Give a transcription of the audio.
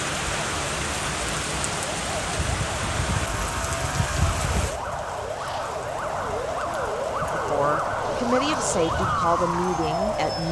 Committee of Safety called a meeting at